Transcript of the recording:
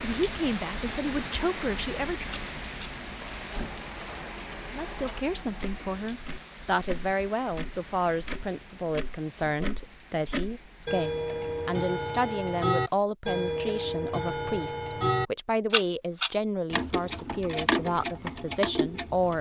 And he came back and said he would choke her if she ever... I still care something for her. That is very well, so far as the principle is concerned, said he, gaze, and in studying them with all the penetration of a priest, which by the way is generally far superior to that of a physician or